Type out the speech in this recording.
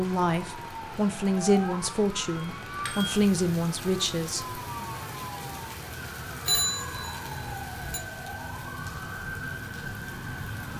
life, one flings in one's fortune, one flings in one's riches.